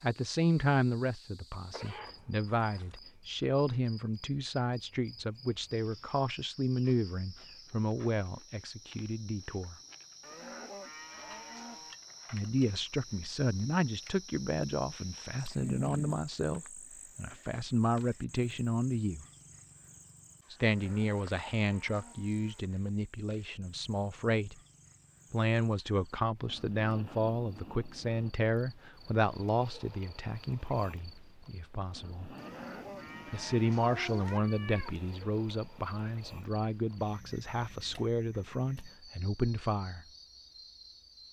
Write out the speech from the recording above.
At the same time, the rest of the posse, divided, shelled him from 2 side streets up which they were cautiously maneuvering from a well-executed detour. The idea struck me sudden, and I just took your badge off and fastened it onto myself, and I fastened my reputation onto you. Standing near was a hand truck used in the manipulation of small freight. The plan was to accomplish the downfall of the Quicksand Terror without loss to the attacking party, if possible. The city marshal and one of the deputies rose up behind some dry goods boxes half a square to the front and opened fire.